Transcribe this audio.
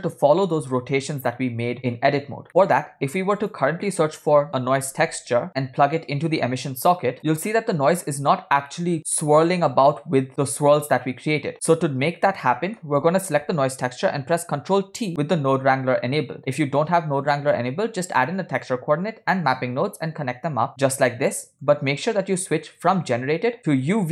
to follow those rotations that we made in edit mode. For that, if we were to currently search for a noise texture and plug it into the emission socket, you'll see that the noise is not actually swirling about with the swirls that we created. So to make that happen, we're going to select the noise texture and press Ctrl T with the Node Wrangler enabled. If you don't have Node Wrangler enabled, just add in the texture coordinate and mapping nodes and connect them up just like this, but make sure that you switch from generated to UV